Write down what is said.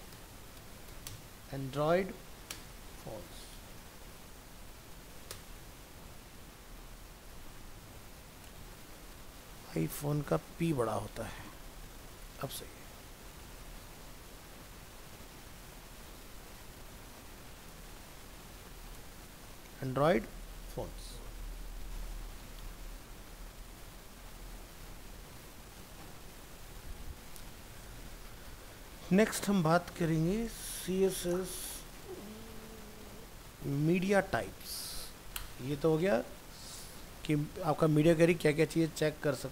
Android phones. iPhone का P बड़ा होता है। अब सही है। Android phones. नेक्स्ट हम बात करेंगे CSS मीडिया टाइप्स। ये तो हो गया कि आपका मीडिया क्वेरी क्या क्या चीज़ें चेक कर सकता